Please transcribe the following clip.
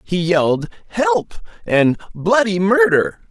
He yelled, "Help!" and "Bloody murder!"